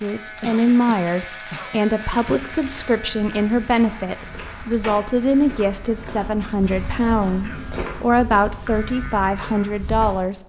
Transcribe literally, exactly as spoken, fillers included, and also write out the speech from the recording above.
and admired, and a public subscription in her benefit resulted in a gift of seven hundred pounds, or about three thousand five hundred dollars